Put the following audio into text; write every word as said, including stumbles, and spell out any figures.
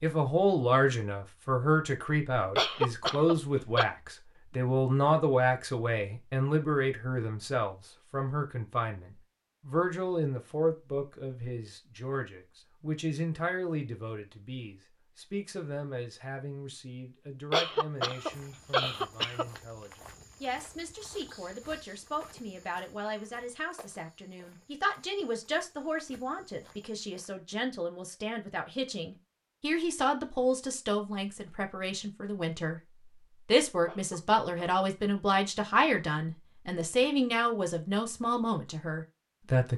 If a hole large enough for her to creep out is closed with wax, they will gnaw the wax away and liberate her themselves from her confinement. Virgil, in the fourth book of his Georgics, which is entirely devoted to bees, speaks of them as having received a direct emanation from the divine intelligence. Yes, Mister Secor, the butcher, spoke to me about it while I was at his house this afternoon. He thought Ginny was just the horse he wanted, because she is so gentle and will stand without hitching. Here he sawed the poles to stove lengths in preparation for the winter. This work Missus Butler had always been obliged to hire done, and the saving now was of no small moment to her. That the